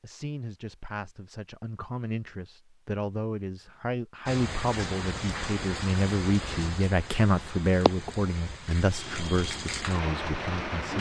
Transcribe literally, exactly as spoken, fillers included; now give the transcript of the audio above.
A scene has just passed of such uncommon interest that although it is high, highly probable that these papers may never reach you, yet I cannot forbear recording it, and thus traverse the snows without my